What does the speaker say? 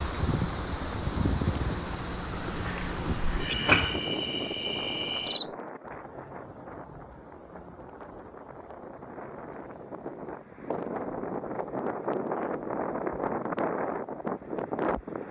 (no speech)